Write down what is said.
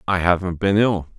I haven't been ill.